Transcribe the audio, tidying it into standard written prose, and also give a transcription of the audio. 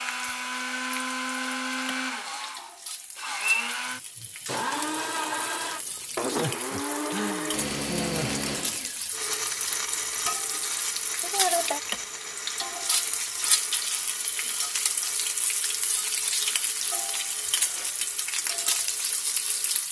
(no speech)